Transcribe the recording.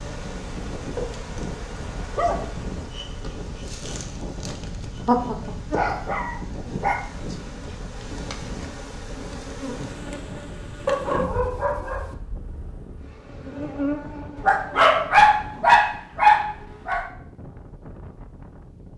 (no speech)